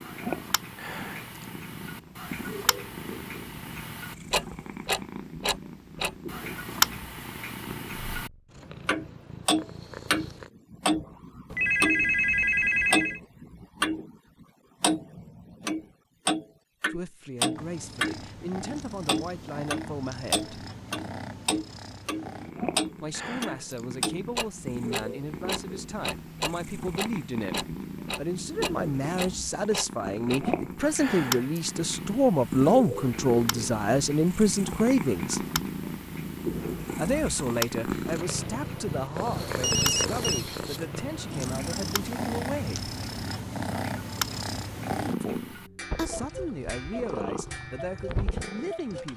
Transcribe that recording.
Swiftly and gracefully, intent upon the white line of foam ahead. My schoolmaster was a capable, sane man in advance of his time, and my people believed in him. But instead of my marriage satisfying me, it presently released a storm of long-controlled desires and imprisoned cravings. A day or so later, I was stabbed to the heart by the discovery that the tent she came out of had been taken away. Suddenly I realized that there could be living people